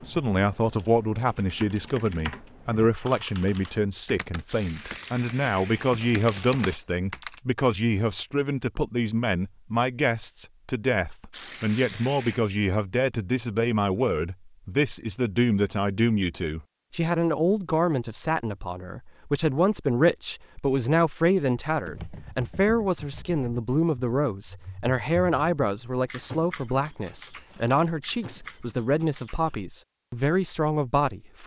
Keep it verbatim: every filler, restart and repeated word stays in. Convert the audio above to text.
Suddenly I thought of what would happen if she discovered me, and the reflection made me turn sick and faint. And now, because ye have done this thing, because ye have striven to put these men, my guests, to death, and yet more because ye have dared to disobey my word, this is the doom that I doom you to. She had an old garment of satin upon her, which had once been rich, but was now frayed and tattered, and fairer was her skin than the bloom of the rose, and her hair and eyebrows were like the sloe for blackness, and on her cheeks was the redness of poppies. Very strong of body,